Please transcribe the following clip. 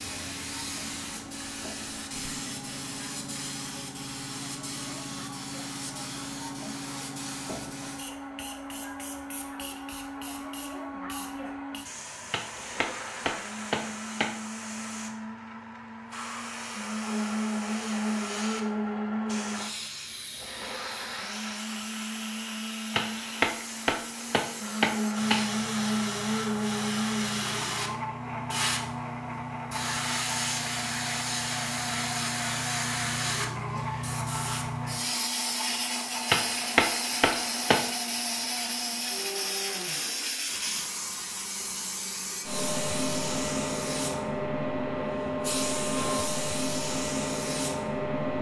(no speech)